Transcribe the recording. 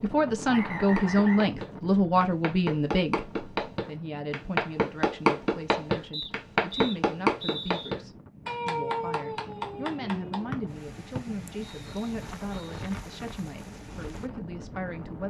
Before the sun could go his own length, little water will be in the big. Then he added, pointing in the direction of the place he mentioned, the two make enough for the beavers. He will fire. Your men have reminded me of the children of Jacob going out to battle against the Shechemites, for wickedly aspiring to weather